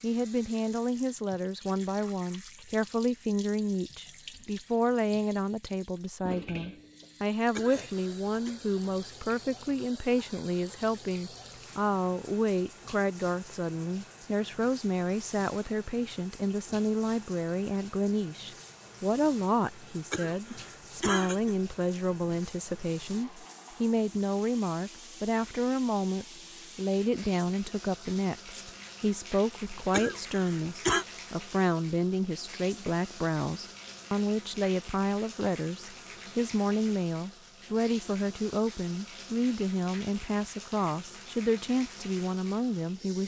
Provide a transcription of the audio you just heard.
He had been handling his letters one by one, carefully fingering each, before laying it on the table beside him. I have with me one who most perfectly and patiently is helping— "Oh, wait," cried Garth suddenly. Nurse Rosemary sat with her patient in the sunny library at Gleneesh. "What a lot," he said, smiling in pleasurable anticipation. He made no remark, but after a moment laid it down and took up the next. He spoke with quiet sternness, a frown bending his straight black brows, on which lay a pile of letters, his morning mail, ready for her to open, read to him, and pass across, should there chance to be one among them he wished